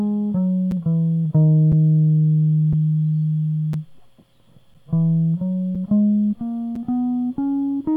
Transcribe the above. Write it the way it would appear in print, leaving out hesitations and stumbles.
(no speech)